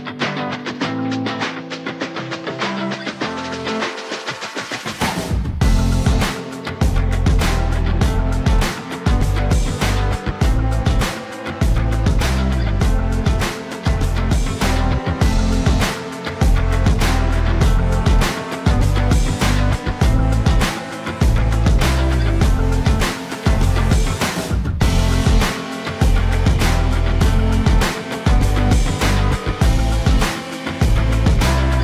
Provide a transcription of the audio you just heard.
(no speech)